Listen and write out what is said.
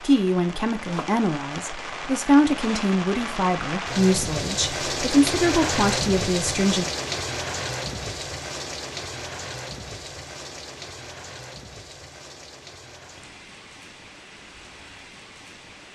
Tea, when chemically analyzed, is found to contain woody fiber, mucilage, a considerable quantity of the astringent